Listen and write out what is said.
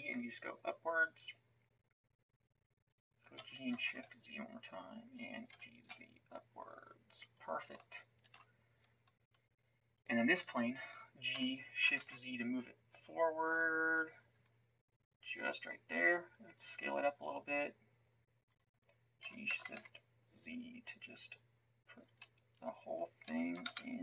and you just go upwards. Let's go G and Shift Z one more time, and GZ upwards. Perfect. And then this plane, G, Shift Z to move it forward, just right there. Let's scale it up a little bit. G, Shift Z to just put the whole thing in.